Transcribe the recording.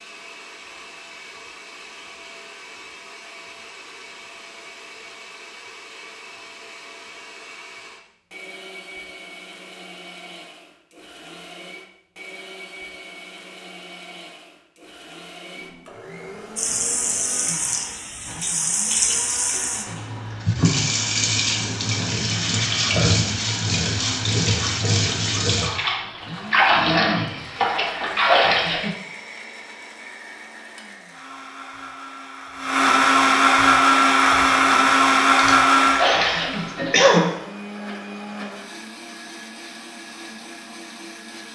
(no speech)